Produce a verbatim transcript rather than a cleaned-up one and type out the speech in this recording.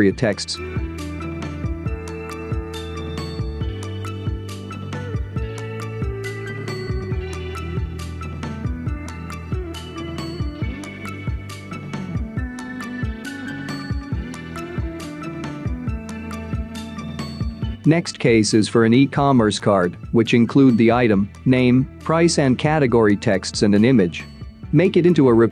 texts. Next case is for an e-commerce card, which include the item, name, price and category texts and an image. Make it into a